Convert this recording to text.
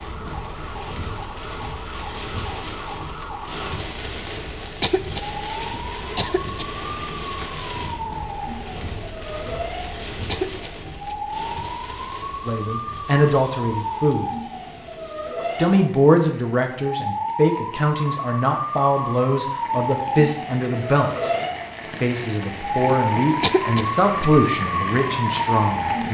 and adulterated food. Dummy boards of directors and fake accountings are not foul blows of the fist under the belt. Faces of the poor and weak and the self-pollution of the rich and strong